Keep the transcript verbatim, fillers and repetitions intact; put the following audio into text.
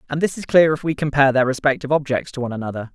and this is clear if we compare their respective objects to one another.